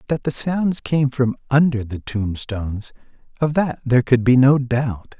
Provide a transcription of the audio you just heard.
That the sounds came from under the tombstones, of that there could be no doubt.